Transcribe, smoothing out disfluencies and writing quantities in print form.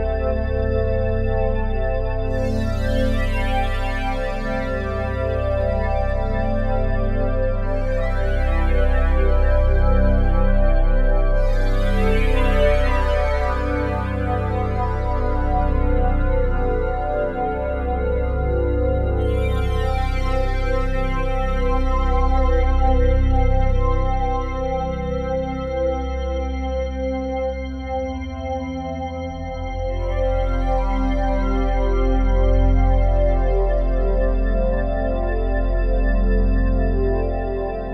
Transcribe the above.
(no speech)